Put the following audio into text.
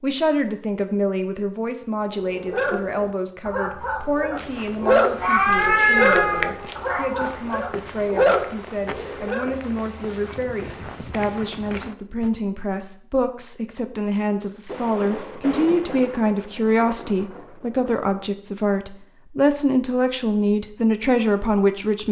We shuddered to think of Millie, with her voice modulated and her elbows covered, pouring tea in the marble teepee of a tree owner. He had just come off the trail, he said, at one of the North River ferries. Establishment of the printing press. Books, except in the hands of the scholar, continued to be a kind of curiosity, like other objects of art, less an intellectual need than a treasure upon which rich